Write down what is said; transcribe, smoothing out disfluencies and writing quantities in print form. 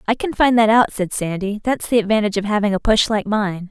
I can find that out, said Sandy. That's the advantage of having a push like mine.